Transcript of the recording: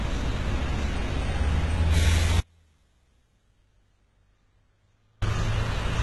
(no speech)